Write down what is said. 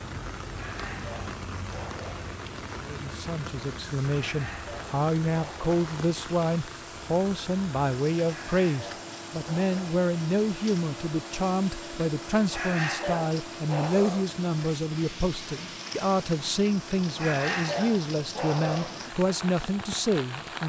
Sancho's exclamation, "Are you now cold with this wine?" wholesome by way of praise, but men were in no humour to be charmed by the transparent style and melodious numbers of the apostate. The art of saying things well is useless to a man who has nothing to say.